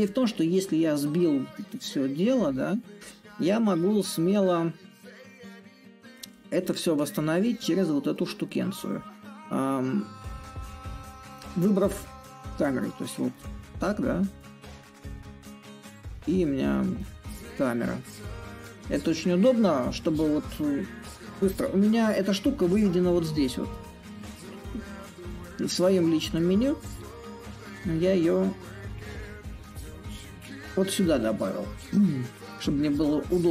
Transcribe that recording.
И в том, что если я сбил это все дело, да, я могу смело это все восстановить через вот эту штукенцию. Выбрав камеру, то есть вот так, да, и у меня камера. Это очень удобно, чтобы вот быстро. У меня эта штука выведена вот здесь вот. В своем личном меню я ее вот сюда добавил, чтобы мне было удобно.